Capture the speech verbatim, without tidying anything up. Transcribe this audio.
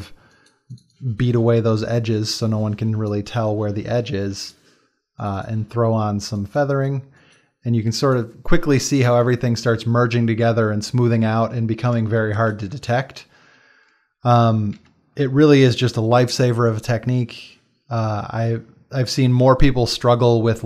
beat away those edges so no one can really tell where the edge is, uh, and throw on some feathering. And you can sort of quickly see how everything starts merging together and smoothing out and becoming very hard to detect. Um, it really is just a lifesaver of a technique. Uh, I, I've seen more people struggle with